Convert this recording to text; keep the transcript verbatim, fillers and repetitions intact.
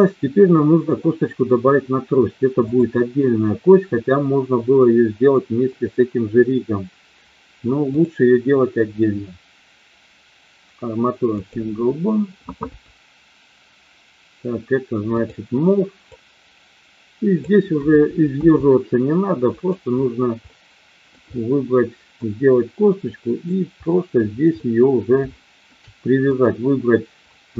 Теперь нам нужно косточку добавить на трость. Это будет отдельная кость, хотя можно было ее сделать вместе с этим же ригом. Но лучше ее делать отдельно. Арматура синглбон. Так, это значит мов. И здесь уже изъеживаться не надо, просто нужно выбрать, сделать косточку и просто здесь ее уже привязать. Выбрать